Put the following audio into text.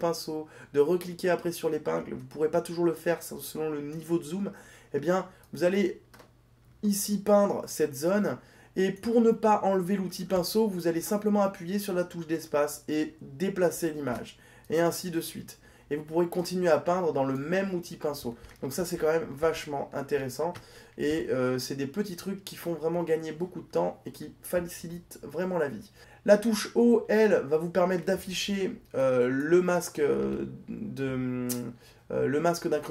pinceau, de recliquer après sur l'épingle, vous ne pourrez pas toujours le faire selon le niveau de zoom, eh bien, vous allez ici peindre cette zone, et pour ne pas enlever l'outil pinceau, vous allez simplement appuyer sur la touche d'espace et déplacer l'image, et ainsi de suite. Et vous pourrez continuer à peindre dans le même outil pinceau. Donc ça, c'est quand même vachement intéressant. Et c'est des petits trucs qui font vraiment gagner beaucoup de temps et qui facilitent vraiment la vie. La touche O, elle, va vous permettre d'afficher le masque d'un